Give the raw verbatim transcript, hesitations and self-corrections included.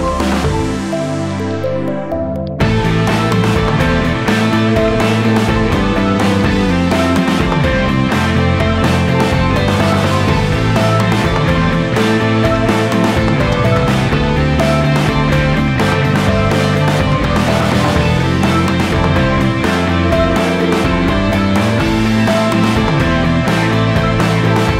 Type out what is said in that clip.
(no speech)